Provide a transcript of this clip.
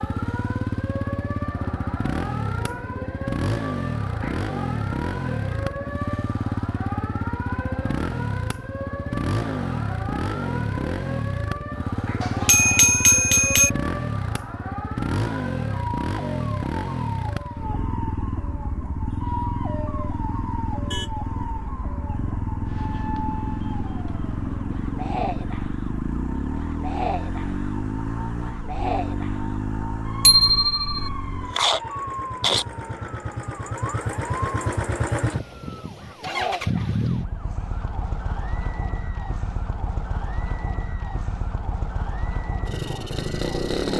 (no speech)